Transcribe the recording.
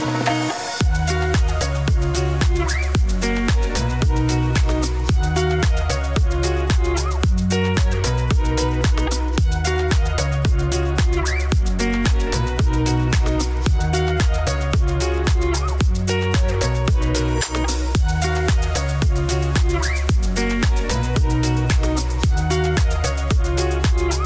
(no speech)